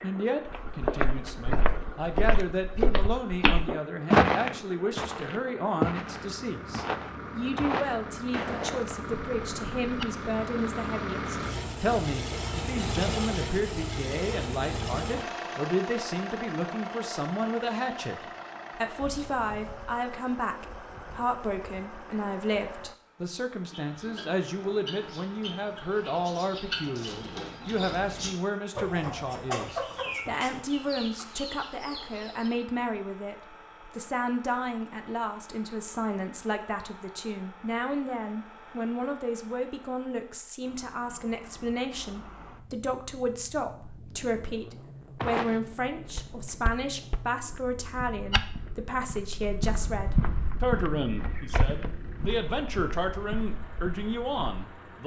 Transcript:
And yet," continued Smith, "I gather that P. Maloney, on the other hand, actually wishes to hurry on its decease." "You do well to leave the choice of the bridge to him whose burden is the heaviest." "Tell me, did these gentlemen appear to be gay and light hearted, or did they seem to be looking for someone with a hatchet?" "At 45 I have come back, heartbroken, and I have lived." "The circumstances, as you will admit when you have heard all, are peculiar. You have asked me where Mr. Renshaw is." "The empty rooms took up the echo and made merry with it, the sound dying at last into a silence like that of the tomb. Now and then, when one of those woebegone looks seemed to ask an explanation, the doctor would stop, to repeat, whether in French or Spanish, Basque or Italian, the passage he had just read. 'Tartarin,' he said, 'the adventure, Tartarin, urging you on.